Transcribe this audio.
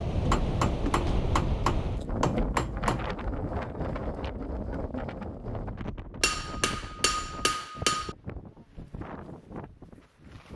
(no speech)